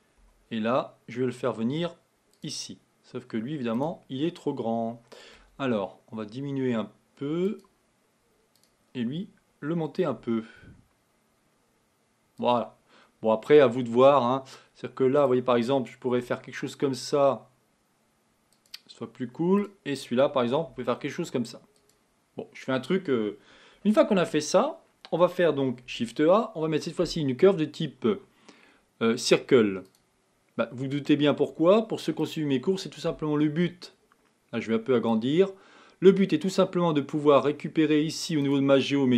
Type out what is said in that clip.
Et là, je vais le faire venir ici. Sauf que lui, évidemment, il est trop grand. Alors, on va diminuer un peu. Et lui, le monter un peu. Voilà. Bon, après, à vous de voir. Hein. C'est-à-dire que là, vous voyez, par exemple, je pourrais faire quelque chose comme ça. Ce soit plus cool. Et celui-là, par exemple, on peut faire quelque chose comme ça. Bon, je fais un truc... Une fois qu'on a fait ça, on va faire donc Shift A. On va mettre cette fois-ci une curve de type Circle. Bah, vous doutez bien pourquoi. Pour ceux qui ont suivi mes cours, c'est tout simplement le but. Là, je vais un peu agrandir. Le but est tout simplement de pouvoir récupérer ici, au niveau de ma géométrie,